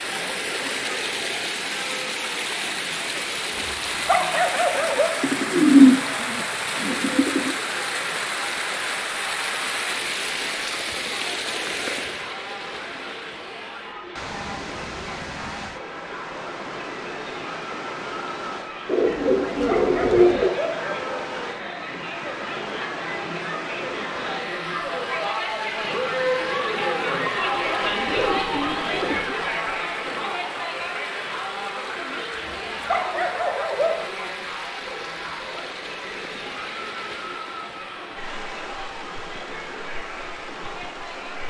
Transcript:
(no speech)